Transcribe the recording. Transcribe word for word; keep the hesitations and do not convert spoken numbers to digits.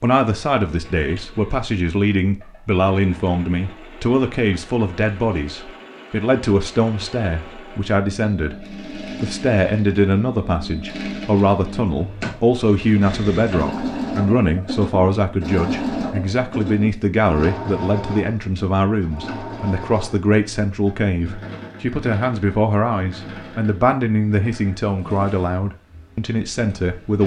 On either side of this dais were passages leading, Bilal informed me, to other caves full of dead bodies. It led to a stone stair, which I descended. The stair ended in another passage, or rather tunnel, also hewn out of the bedrock, and running, so far as I could judge, exactly beneath the gallery that led to the entrance of our rooms, and across the great central cave. She put her hands before her eyes, and abandoning the hissing tone cried aloud, and in its centre, with a